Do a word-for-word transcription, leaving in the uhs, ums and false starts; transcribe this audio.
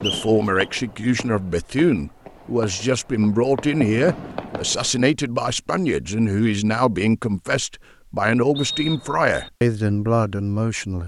The former executioner of Bethune, who has just been brought in here, assassinated by Spaniards, and who is now being confessed by an Augustine friar. Bathed in blood and motionless.